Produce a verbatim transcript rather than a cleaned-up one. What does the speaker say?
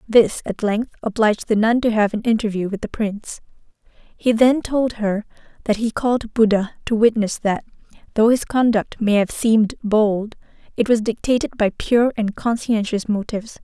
This, at length, obliged the nun to have an interview with the prince. He then told her that he called Buddha to witness that, though his conduct may have seemed bold, it was dictated by pure and conscientious motives,